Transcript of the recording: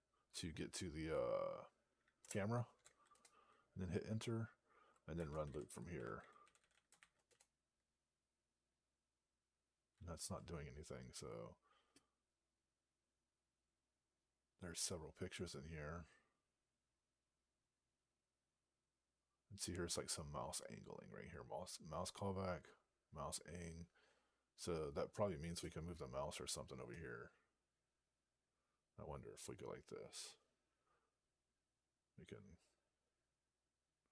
to get to the camera, and then hit enter, and then run loop from here. And that's not doing anything, so there's several pictures in here. And see, here's like some mouse angling right here. Mouse callback, mouse ang. So that probably means we can move the mouse or something over here. I wonder if we go like this. We can